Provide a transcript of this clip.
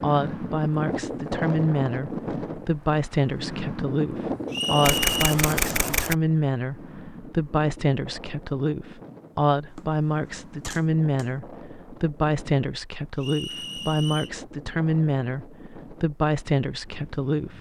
Awed by Mark's determined manner, the bystanders kept aloof. Awed by Mark's determined manner, the bystanders kept aloof. Awed by Mark's determined manner, the bystanders kept aloof. By Mark's determined manner, the bystanders kept aloof.